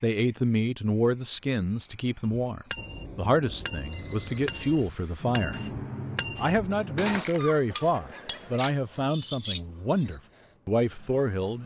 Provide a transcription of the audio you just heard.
They ate the meat and wore the skins to keep them warm. The hardest thing was to get fuel for the fire. "I have not been so very far, but I have found something wonderful," wife Thorhild